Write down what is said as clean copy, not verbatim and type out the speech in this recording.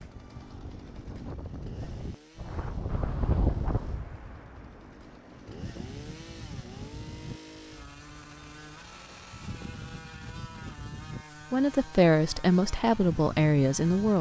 One of the fairest and most habitable areas in the world.